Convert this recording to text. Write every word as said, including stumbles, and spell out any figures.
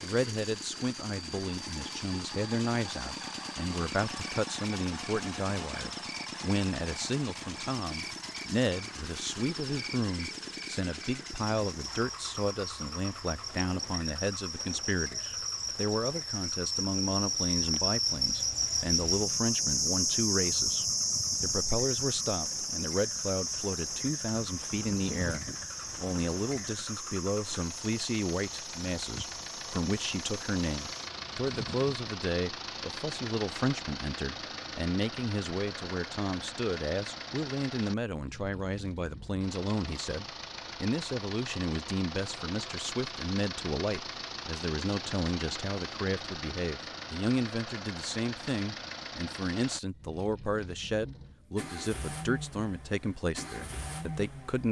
The red-headed, squint-eyed bully and his chums had their knives out and were about to cut some of the important guy wires, when, at a signal from Tom, Ned, with a sweep of his broom, sent a big pile of the dirt, sawdust, and lampblack down upon the heads of the conspirators. There were other contests among monoplanes and biplanes, and the little Frenchman won two races. The propellers were stopped, and the red cloud floated two thousand feet in the air, only a little distance below some fleecy white masses, from which she took her name. Toward the close of the day, a fussy little Frenchman entered, and making his way to where Tom stood, asked, "We'll land in the meadow and try rising by the planes alone," he said. In this evolution, it was deemed best for Mister Swift and Ned to alight, as there was no telling just how the craft would behave. The young inventor did the same thing, and for an instant the lower part of the shed looked as if a dirt storm had taken place there, that they couldn't